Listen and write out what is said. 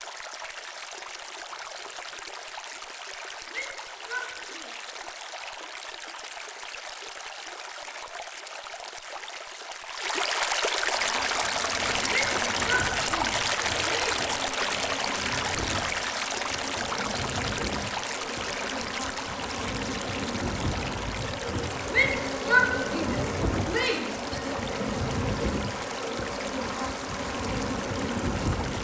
(no speech)